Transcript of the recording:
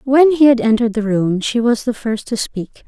When he had entered the room, she was the first to speak.